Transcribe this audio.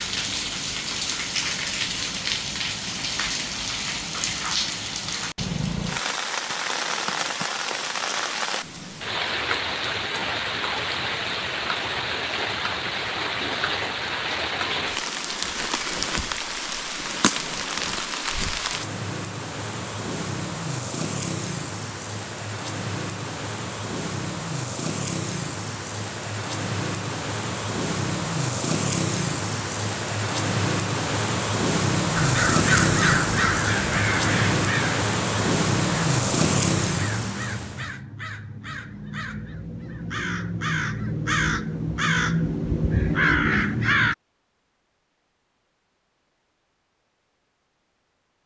(no speech)